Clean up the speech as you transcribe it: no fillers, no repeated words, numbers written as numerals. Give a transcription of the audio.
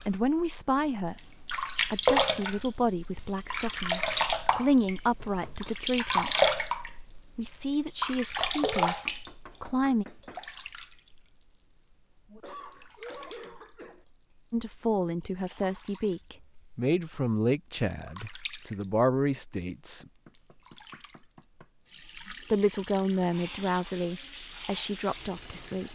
And when we spy her, a dusty little body with black stockings, clinging upright to the tree trunk, we see that she is creeping, climbing, to fall into her thirsty beak. Made from Lake Chad to the Barbary States, the little girl murmured drowsily as she dropped off to sleep.